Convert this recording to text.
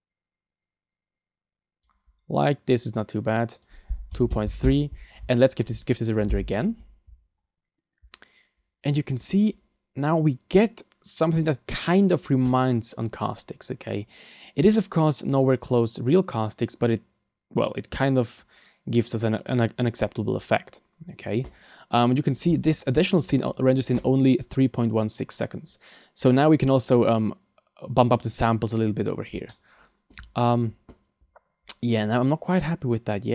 Like this is not too bad. 2.3. And let's give this a render again. And you can see now we get something that kind of reminds on Castix, okay? It is of course nowhere close to real Castix, but it kind of gives us an acceptable effect, okay? You can see this additional scene renders in only 3.16 seconds. So now we can also bump up the samples a little bit over here. Yeah, now I'm not quite happy with that yet.